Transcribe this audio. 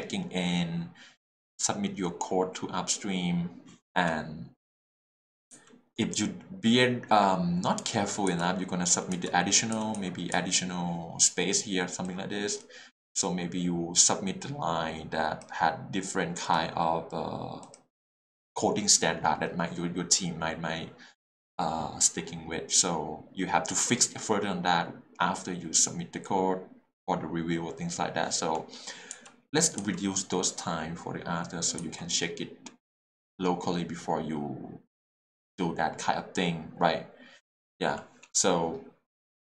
checking in, submit your code to Upstream, and if you be not careful enough, you're gonna submit the maybe additional space here, something like this. So maybe you submit the line that had different kind of coding standard that your team might sticking with. So you have to fix further on that after you submit the code or the review or things like that. So let's reduce those time for the author so you can check it locally before you do that kind of thing, right? Yeah, so